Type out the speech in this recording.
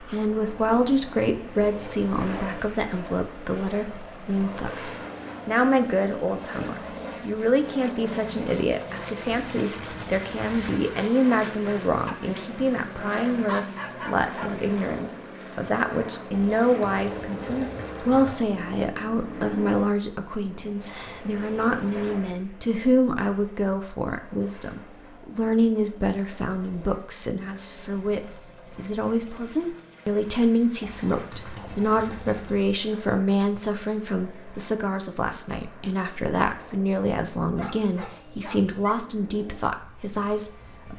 And with Wilder's great red seal on the back of the envelope, the letter ran thus. Now my good old Tamar, you really can't be such an idiot as to fancy there can be any imaginable wrong in keeping that prying little slut in ignorance of that which in no wise concerns her. Well, say I, out of my large acquaintance, there are not many men to whom I would go for wisdom. Learning is better found in books, and as for wit, is it always pleasant? Nearly 10 minutes he smoked, an odd recreation for a man suffering from the cigars of last night, and after that, for nearly as long again, he seemed lost in deep thought, his eyes